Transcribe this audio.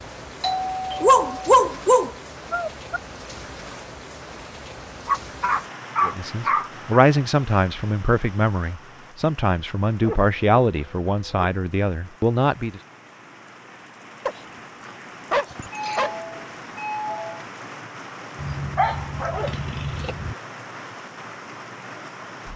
Whoa, whoa, whoa! Witnesses, arising sometimes from imperfect memory, sometimes from undue partiality for one side or the other, will not be